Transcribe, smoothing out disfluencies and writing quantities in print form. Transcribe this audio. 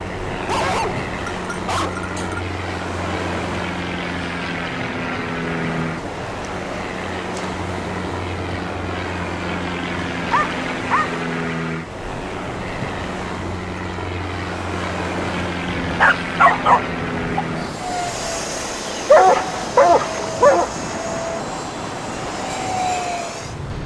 (no speech)